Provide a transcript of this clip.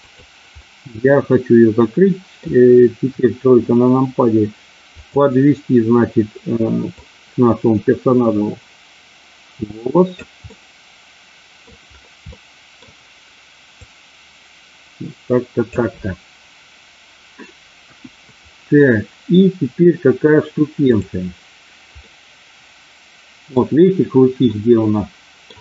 Я хочу ее закрыть. Теперь только на нампаде подвести, значит, к нашему персонажу волос. Так-то. Так. И теперь какая штукенция. Вот видите, клыки сделано